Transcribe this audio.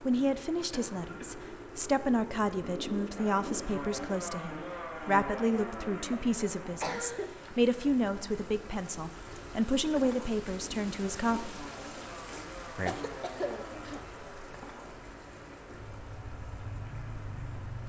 When he had finished his letters, Stepan Arkadyevitch moved the office papers close to him, rapidly looked through 2 pieces of business, made a few notes with a big pencil, and pushing away the papers, turned to his coffee. Right.